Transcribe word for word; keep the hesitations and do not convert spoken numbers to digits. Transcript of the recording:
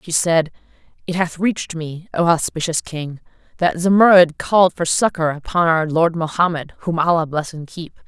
He said, "It hath reached me, O auspicious king, that Zumurrud called for succor upon our Lord Mohammed, whom Allah bless and keep,